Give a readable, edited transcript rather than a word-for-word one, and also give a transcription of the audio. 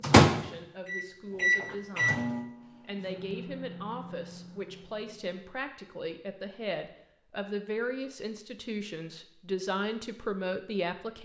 section of the schools of design, and they gave him an office which placed him practically at the head of the various institutions designed to promote the application